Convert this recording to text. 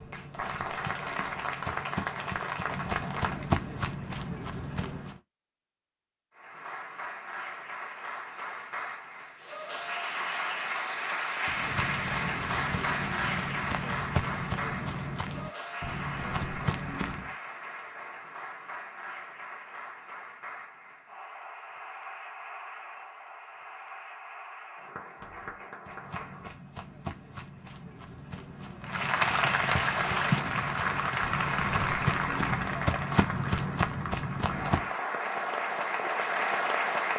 (no speech)